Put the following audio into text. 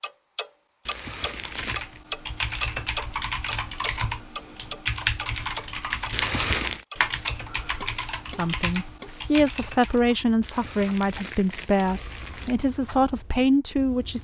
Something. Years of separation and suffering might have been spared. It is a sort of pain, too, which is